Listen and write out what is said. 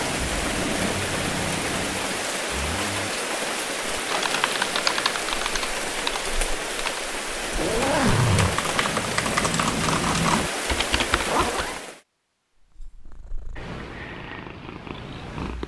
(no speech)